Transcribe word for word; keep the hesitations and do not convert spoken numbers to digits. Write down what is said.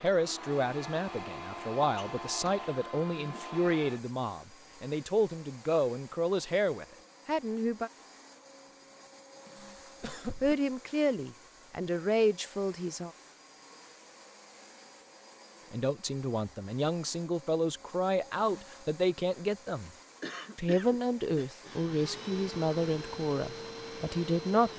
Harris drew out his map again after a while, but the sight of it only infuriated the mob, and they told him to go and curl his hair with it. Hadenhuber heard him clearly, and a rage filled his heart. And don't seem to want them, and young single fellows cry out that they can't get them. Heaven and earth will rescue his mother and Cora, but he did not